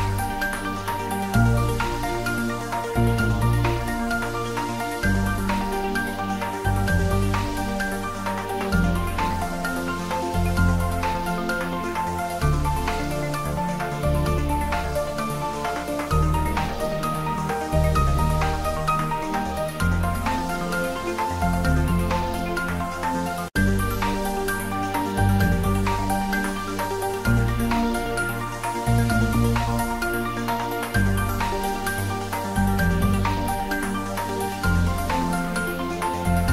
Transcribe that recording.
(no speech)